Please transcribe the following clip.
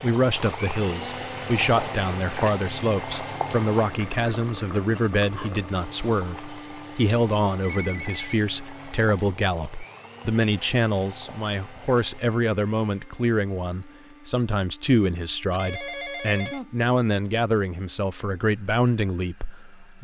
We rushed up the hills. We shot down their farther slopes. From the rocky chasms of the riverbed he did not swerve. He held on over them his fierce, terrible gallop. The many channels, my horse every other moment clearing one, sometimes two in his stride, and now and then gathering himself for a great bounding leap,